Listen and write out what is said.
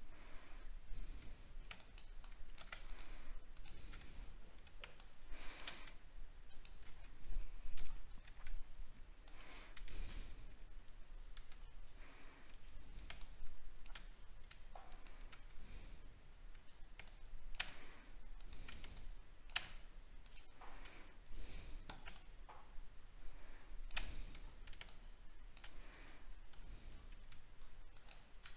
(no speech)